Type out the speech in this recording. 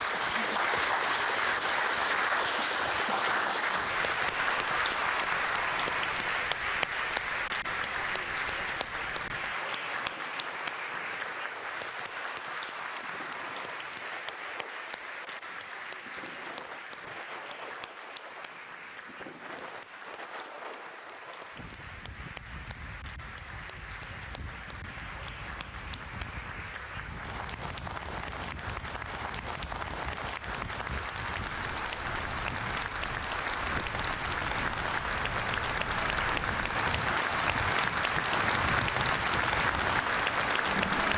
(no speech)